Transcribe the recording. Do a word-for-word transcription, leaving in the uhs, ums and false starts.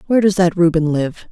Where does that Reuben live?